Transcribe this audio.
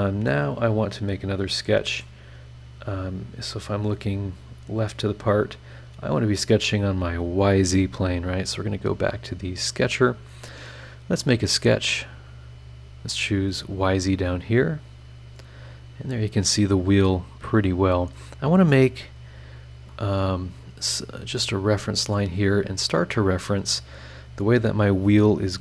Now I want to make another sketch. So if I'm looking left to the part, I want to be sketching on my YZ plane, right? So we're going to go back to the sketcher. Let's make a sketch. Let's choose YZ down here. And there you can see the wheel pretty well. I want to make just a reference line here and start to reference the way that my wheel is